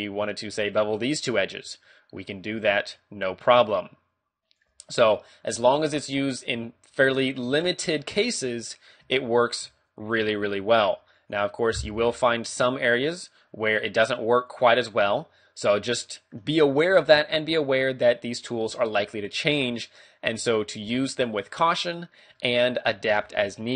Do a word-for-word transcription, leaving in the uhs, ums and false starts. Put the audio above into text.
we wanted to, say, bevel these two edges, we can do that no problem. So as long as it's used in fairly limited cases, it works really, really well. Now, of course, you will find some areas where it doesn't work quite as well. So just be aware of that and be aware that these tools are likely to change. And so to use them with caution and adapt as needed.